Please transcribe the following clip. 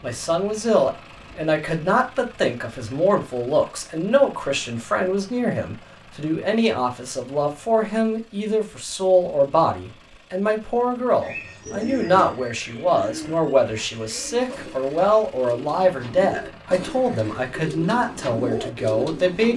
My son was ill, and I could not but think of his mournful looks, and no Christian friend was near him, to do any office of love for him, either for soul or body. And my poor girl, I knew not where she was, nor whether she was sick, or well, or alive, or dead. I told them I could not tell where to go. They bade